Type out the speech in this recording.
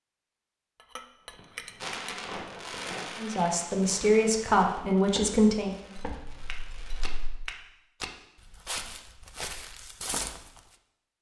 us the mysterious cup in which is contained.